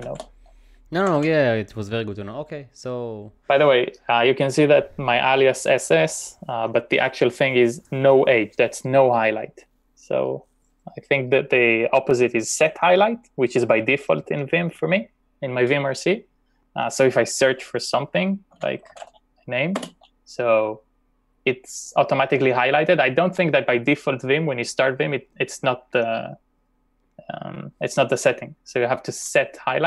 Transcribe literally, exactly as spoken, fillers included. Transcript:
No. No, no, yeah, it was very good to know. Okay, so... By the way, uh, you can see that my alias S S, uh, but the actual thing is no age. That's no highlight. So I think that the opposite is set highlight, which is by default in Vim for me, in my Vim R C. Uh, so if I search for something like name, so it's automatically highlighted. I don't think that by default Vim, when you start Vim, it, it's not the um, it's not the setting. So you have to set highlight.